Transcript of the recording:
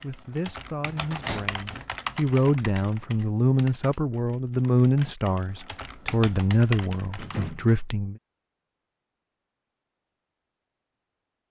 With this thought in his brain, he rode down from the luminous upper world of the moon and stars toward the nether world of drifting